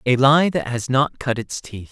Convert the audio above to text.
A lie that has not cut its teeth.